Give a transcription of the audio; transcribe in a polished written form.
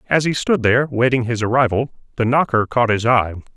As he stood there, waiting his arrival, the knocker caught his eye.